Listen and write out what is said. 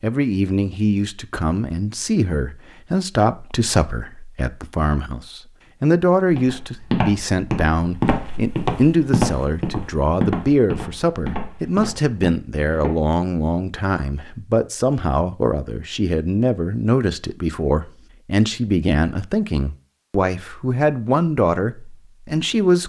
Every evening he used to come and see her and stop to supper at the farmhouse. And the daughter used to be sent down into the cellar to draw the beer for supper. It must have been there a long, long time, but somehow or other she had never noticed it before. And she began a-thinking, wife who had one daughter, and she was